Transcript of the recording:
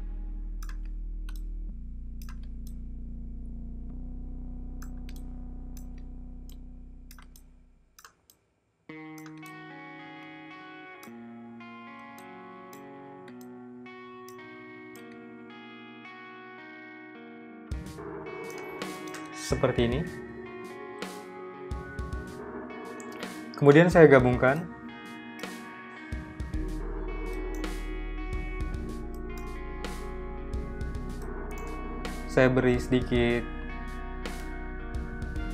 Seperti ini. Kemudian saya gabungkan. Saya beri sedikit